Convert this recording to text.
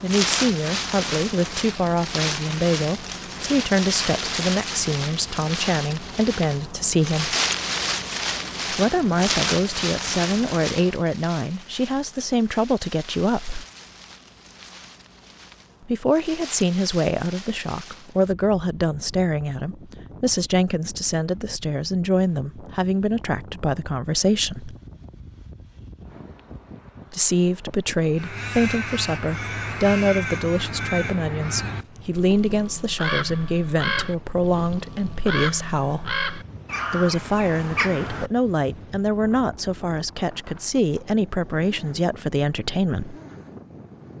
new senior, Huntley, with too far off rank lumbago, he returned his steps to the next seniors, Tom Channing, and demanded to see him. "Whether Martha goes to you at 7 or at 8 or at 9, she has the same trouble to get you up." Before he had seen his way out of the shock, or the girl had done staring at him, Mrs. Jenkins descended the stairs and joined them, having been attracted by the conversation. Deceived, betrayed, fainting for supper, done out of the delicious tripe and onions, he leaned against the shutters and gave vent to a prolonged and piteous howl. There was a fire in the grate, but no light, and there were not, so far as Ketch could see, any preparations yet for the entertainment.